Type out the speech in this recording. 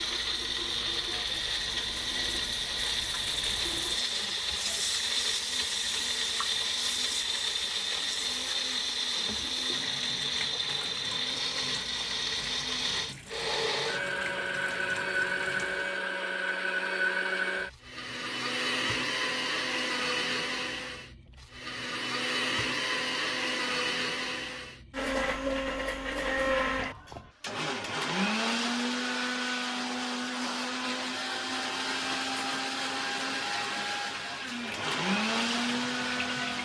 (no speech)